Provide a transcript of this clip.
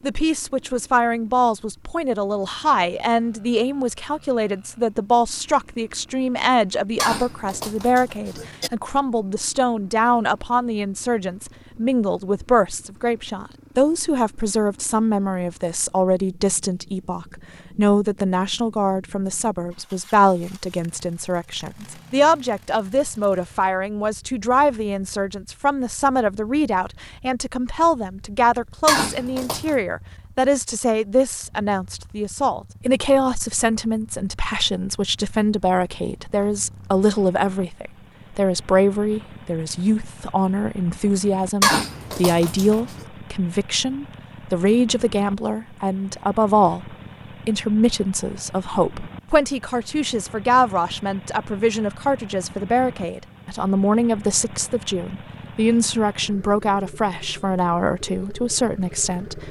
The piece which was firing balls was pointed a little high, and the aim was calculated so that the ball struck the extreme edge of the upper crest of the barricade and crumbled the stone down upon the insurgents, mingled with bursts of grapeshot. Those who have preserved some memory of this already distant epoch know that the National Guard from the suburbs was valiant against insurrections. The object of this mode of firing was to drive the insurgents from the summit of the redoubt and to compel them to gather close in the interior. That is to say, this announced the assault. In the chaos of sentiments and passions which defend a barricade, there is a little of everything. There is bravery, there is youth, honor, enthusiasm, the ideal, conviction, the rage of the gambler, and, above all, intermittences of hope. 20 cartouches for Gavroche meant a provision of cartridges for the barricade. On the morning of the 6th of June, the insurrection broke out afresh for an hour or two, to a certain extent,